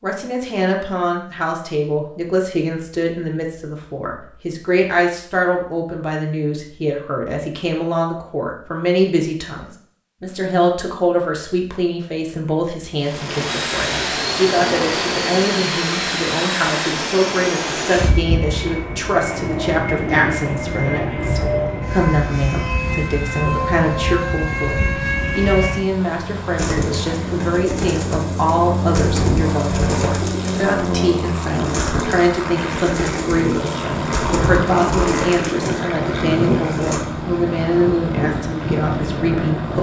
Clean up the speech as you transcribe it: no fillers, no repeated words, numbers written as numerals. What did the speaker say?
Resting his hand upon the house table, Nicholas Higgins stood in the midst of the floor, his great eyes startled open by the news he had heard as he came along the court from many busy tongues. Mr. Hill took hold of her sweet pleading face in both his hands and kissed her forehead. She thought that if she could only resume their own house, it was so great a success gained that she would trust to the chapter of absence for the next. "Come now, ma'am," said Dixon with a kind of cheerful authority. "You know, seeing Master Frederick is just the very same of all others you're going to court." She got the tea in silence, trying to think of something agreeable to say, but her thoughts would be answered something like a Daniel Boone, when the man in the moon asked him to get off his reaping hook.